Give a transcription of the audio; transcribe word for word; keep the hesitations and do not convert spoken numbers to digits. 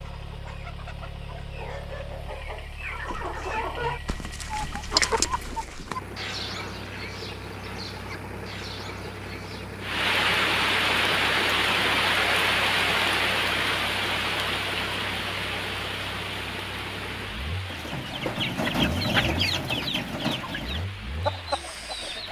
(no speech)